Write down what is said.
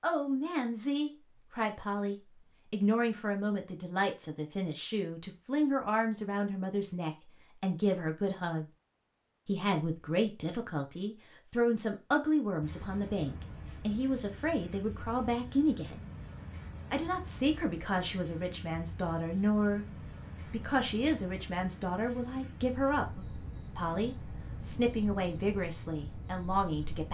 "Oh, Mamsie!" cried Polly, ignoring for a moment the delights of the finished shoe, to fling her arms around her mother's neck and give her a good hug. He had with great difficulty thrown some ugly worms upon the bank, and he was afraid they would crawl back in again. "I did not seek her because she was a rich man's daughter, nor because she is a rich man's daughter will I give her up, Polly," snipping away vigorously and longing to get